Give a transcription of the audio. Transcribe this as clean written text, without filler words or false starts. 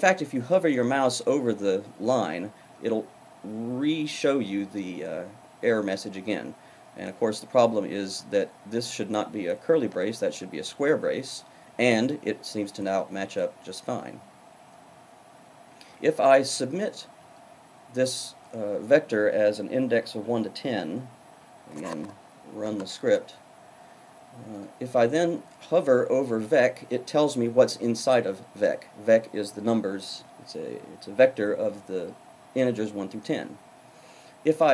In fact, if you hover your mouse over the line, it'll re-show you the error message again. And of course the problem is that this should not be a curly brace, that should be a square brace, and it seems to now match up just fine. If I submit this vector as an index of 1 to 10, again, run the script, if I then hover over vec, it tells me what's inside of vec. Vec is the numbers, it's a vector of the integers 1 through 10. If I